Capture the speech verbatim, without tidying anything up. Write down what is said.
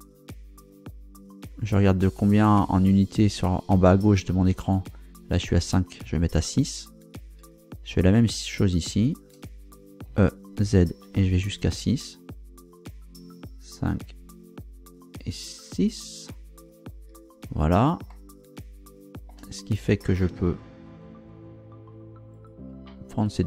Je regarde de combien en unité sur, en bas à gauche de mon écran. Là, je suis à cinq, je vais mettre à six. Je fais la même chose ici. E, Z, et je vais jusqu'à six. cinq et six. Voilà. Ce qui fait que je peux prendre ces